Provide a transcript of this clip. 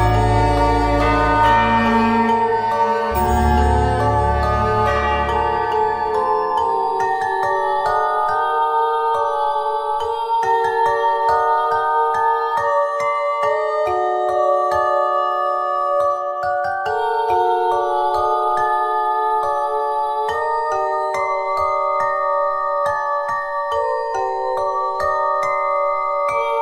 (no speech)